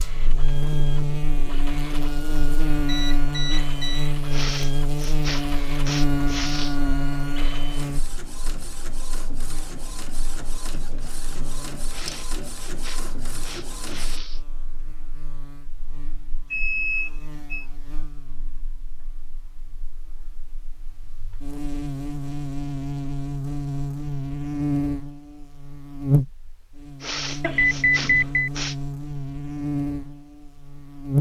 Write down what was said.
(no speech)